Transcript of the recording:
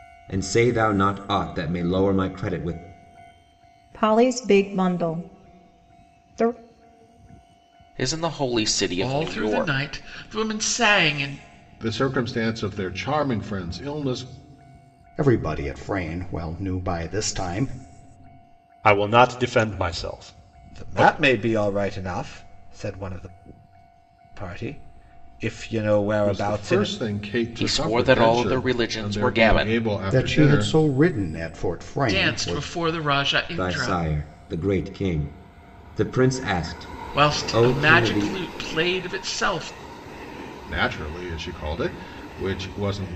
And say thou not aught that may lower my credit with Polly's big bundle. Is in the holy city of New York. All through the night, the women sang and the circumstance of their charming friend's illness. Everybody at Frayne well knew by this time. I will not defend myself. That may be all right enough, said one of the party, if you know whereabouts. The first thing Kate he swore that all of their religions were gammon. That she had so ridden at Fort Frayne. Danced before the Raja Indra. Thy sire, the great king. The prince asked, whilst a magic flute played of itself. Naturally, as she called it, which wasn't